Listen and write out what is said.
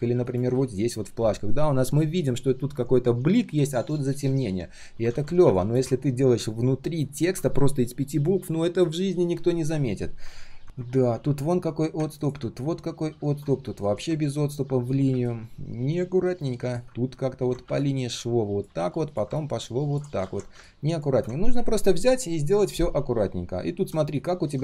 Или, например, вот здесь вот в плашках, да, у нас мы видим, что тут какой-то блик есть, а тут затемнение. И это клево. Но если ты делаешь внутри текста просто из 5 букв, ну это в жизни никто не заметит. Да, тут вон какой отступ, тут вот какой отступ, тут вообще без отступа в линию. Неаккуратненько. Тут как-то вот по линии шло вот так вот, потом пошло вот так вот. Неаккуратненько. Нужно просто взять и сделать все аккуратненько. И тут смотри, как у тебя